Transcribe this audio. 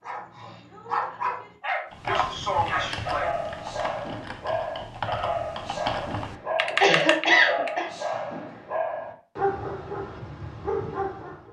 Here's the song we should play.